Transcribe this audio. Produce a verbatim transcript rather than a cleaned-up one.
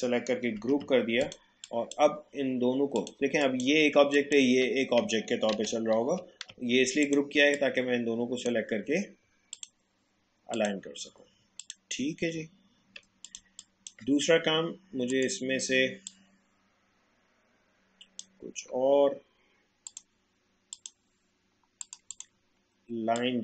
Select करके group कर दिया और अब इन दोनों को देखें, अब ये एक ऑब्जेक्ट है, ये एक ऑब्जेक्ट के तौर पे चल रहा होगा। ये इसलिए ग्रुप किया है ताकि मैं इन दोनों को सेलेक्ट करके अलाइन कर सकूं। ठीक है जी। दूसरा काम, मुझे इसमें से कुछ और लाइन